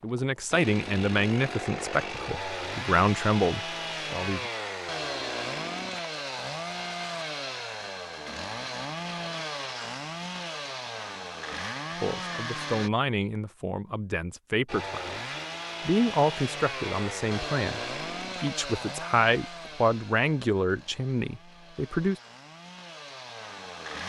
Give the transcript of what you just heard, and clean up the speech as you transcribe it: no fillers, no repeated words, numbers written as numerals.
It was an exciting and a magnificent spectacle. The ground trembled. Of the stone lining in the form of dense vapor clouds, being all constructed on the same plan, each with its high quadrangular chimney. They produced